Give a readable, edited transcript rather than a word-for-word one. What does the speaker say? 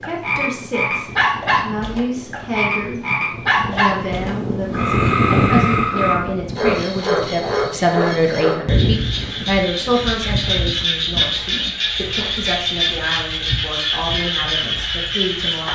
Chapter 6 Marius Haggard, Javert Levasseur. At present, there are in its crater, which has a depth of 700 or 800 feet, neither sulphurous explorations nor steam. The quick possession of the island has forced all the inhabitants to flee to more